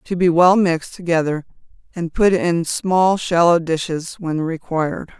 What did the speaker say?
to be well mixed together and put in small, shallow dishes when required.